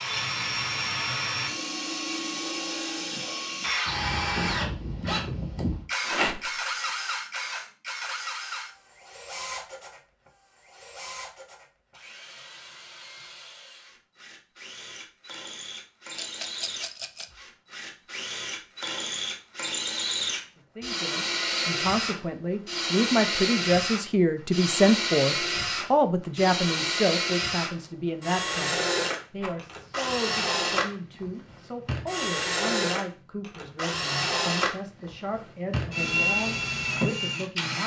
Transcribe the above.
Thing did, and consequently leave my pretty dresses here to be sent for, all but the Japanese silk, which happens to be in that pack. They are so disdained too, so wholly unlike Cooper's red ones, from just the sharp edge of a long, wicked-looking knife.